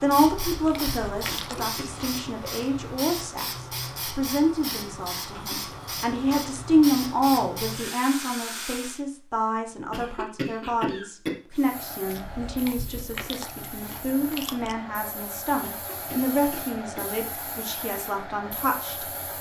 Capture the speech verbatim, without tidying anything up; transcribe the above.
Then all the people of the village, without distinction of age or sex, presented themselves to him, and he had to sting them all with the ants on their faces, thighs, and other parts of their bodies. Connection continues to subsist between the food which a man has in his stomach and the refuse of it which he has left untouched.